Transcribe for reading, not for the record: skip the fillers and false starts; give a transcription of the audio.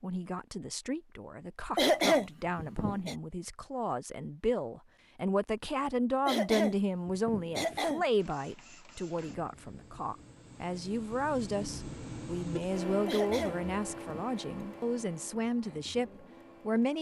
When he got to the street door, the cock dropped down upon him with his claws and bill, and what the cat and dog done to him was only a flay bite to what he got from the cock. As you've roused us, we may as well go over and ask for lodging. And swam to the ship, where many